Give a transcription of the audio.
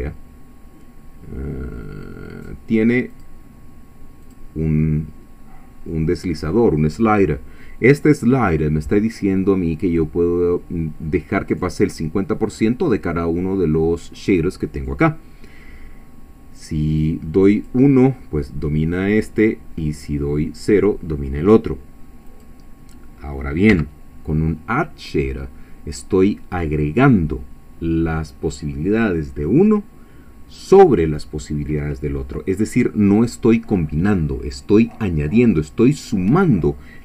tiene un deslizador, un slider. Este slider me está diciendo a mí que yo puedo dejar que pase el 50% de cada uno de los shaders que tengo acá. Si doy 1, pues domina este, y si doy 0, domina el otro. Ahora bien, con un Add Shader estoy agregando las posibilidades de uno sobre las posibilidades del otro. Es decir, no estoy combinando, estoy añadiendo, estoy sumando